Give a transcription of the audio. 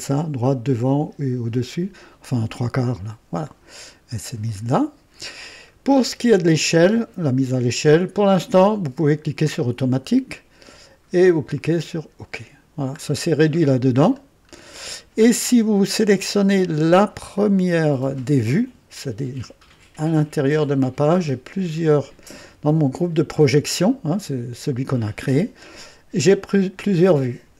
ça, droite, devant et au-dessus, enfin 3/4 là, voilà. Elle s'est mise là. Pour ce qui est de l'échelle, la mise à l'échelle, pour l'instant, vous pouvez cliquer sur automatique et vous cliquez sur OK. Voilà, ça s'est réduit là-dedans. Et si vous sélectionnez la première des vues, c'est-à-dire à l'intérieur de ma page, j'ai plusieurs, dans mon groupe de projection, hein, c'est celui qu'on a créé, j'ai plusieurs vues.